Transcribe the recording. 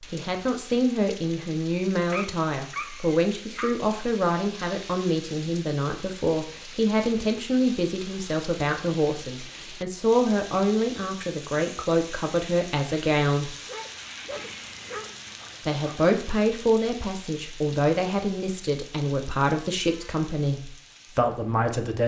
He had not seen her in her new male attire, for when she threw off her riding habit on meeting him the night before, he had intentionally busied himself about the horses, and saw her only after the great cloak covered her as a gown. They had both paid for their passage, although they had enlisted and were part of the ship's company. Felt the might of the